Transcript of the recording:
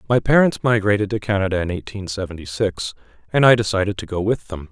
My parents migrated to Canada in 1876, and I decided to go with them.